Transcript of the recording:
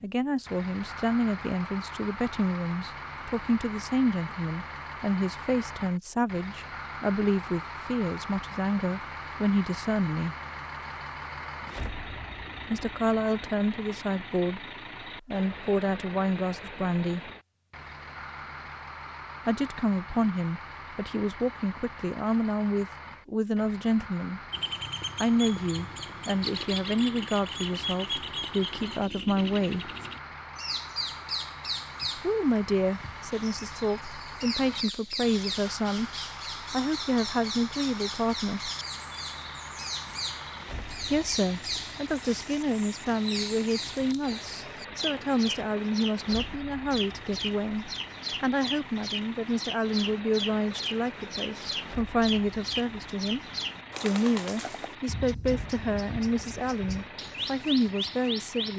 Again I saw him standing at the entrance to the betting rooms, talking to the same gentleman, and his face turned savage, I believe with fear as much as anger, when he discerned me. Mr. Carlyle turned to the sideboard and poured out a wineglass of brandy. I did come upon him, but he was walking quickly arm in arm with another gentleman. I know you, and if you have any regard for yourself, you'll keep out of my way. "Well, my dear," said Mrs. Thorpe, impatient for praise of her son, "I hope you have had an agreeable partner." "Yes, sir, and Dr. Skinner and his family were here 3 months, so I tell Mr. Allen he must not be in a hurry to get away. And I hope, madam, that Mr. Allen will be obliged to like the place, from finding it of service to him." To Amelia he spoke both to her and Mrs. Allen, by whom he was very civilly